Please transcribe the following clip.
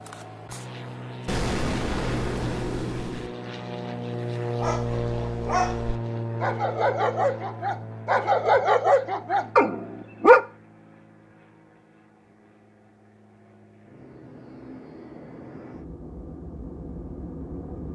(no speech)